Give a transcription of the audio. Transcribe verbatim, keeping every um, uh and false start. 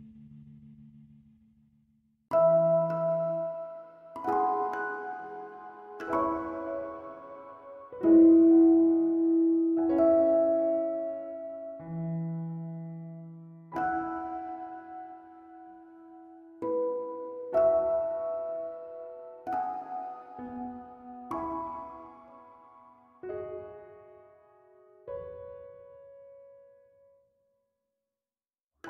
(no speech)